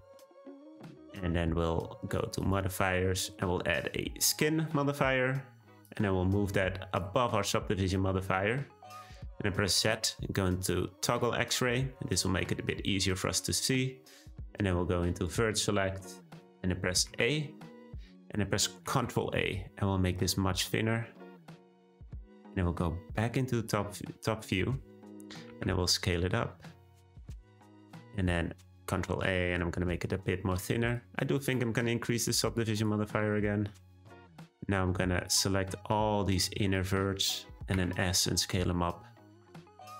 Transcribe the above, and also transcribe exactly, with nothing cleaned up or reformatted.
And then we'll go to modifiers and we'll add a skin modifier. And then we'll move that above our subdivision modifier. And then press Z and go into toggle X-ray. This will make it a bit easier for us to see. And then we'll go into verge select and then press A. And then press Control A and we'll make this much thinner. And then we'll go back into the top, top view and then we'll scale it up. And then Control A and I'm going to make it a bit more thinner. I do think I'm going to increase the subdivision modifier again. Now I'm going to select all these inner verges and then S and scale them up.